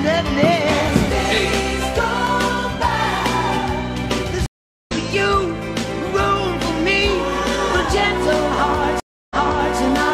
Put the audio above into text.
(no speech)